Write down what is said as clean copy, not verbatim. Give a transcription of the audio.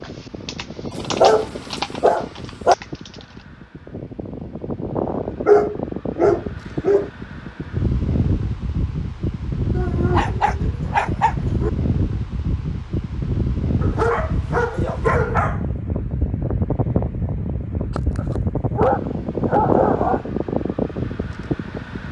(no speech)